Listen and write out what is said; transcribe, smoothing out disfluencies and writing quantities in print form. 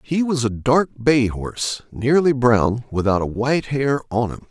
He was a dark bay horse, nearly brown, without a white hair on him.